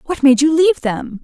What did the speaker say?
What made you leave them?